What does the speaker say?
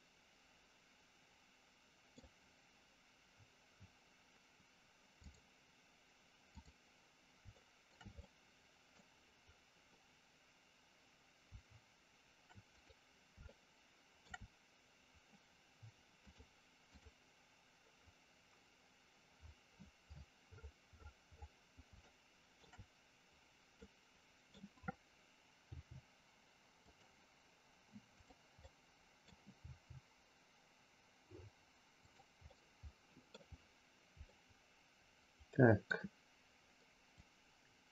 Так.